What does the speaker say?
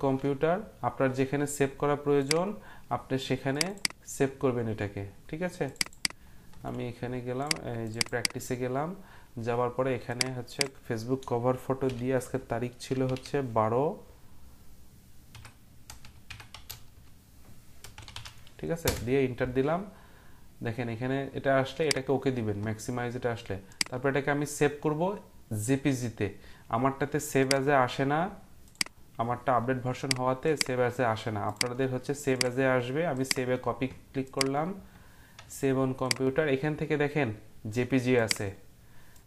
Computer আপনার যেখানে save করা প্রয়োজন আপনি সেখানে সেভ করবেন এটাকে। ঠিক আছে, আমি এখানে গেলাম, এই যে প্র্যাকটিসে গেলাম, যাওয়ার পরে এখানে হচ্ছে ফেসবুক কভার ফটো দিয়ে আজকের তারিখ ছিল হচ্ছে 12। ঠিক আছে, দিয়ে এন্টার দিলাম। দেখেন এখানে এটা আসলে এটাকে ওকে দিবেন, ম্যাক্সিমাইজ এটা আসলে, তারপর এটাকে আমি সেভ করব জেপিজিতে। আমারটাতে সেভ অ্যাজ এ আসে না, আমারটা আপডেট ভার্সন হওয়াতে সেভ অ্যাজ এ আসে না, আপনাদের হচ্ছে সেভ অ্যাজ এ আসবে। আমি সেভে কপি ক্লিক করলাম, সেভ অন কম্পিউটার। এখান থেকে দেখেন জেপিজি আছে,